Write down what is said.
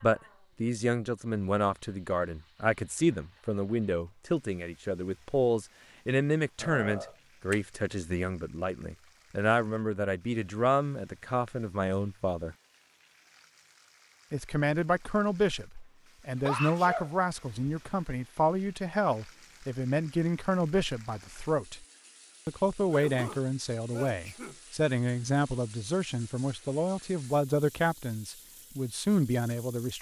But these young gentlemen went off to the garden. I could see them from the window, tilting at each other with poles. In a mimic tournament, grief touches the young but lightly. And I remember that I beat a drum at the coffin of my own father. It's commanded by Colonel Bishop, and there's no lack of rascals in your company to follow you to hell if it meant getting Colonel Bishop by the throat. The Clotho weighed anchor and sailed away, setting an example of desertion from which the loyalty of Blood's other captains would soon be unable to restrain.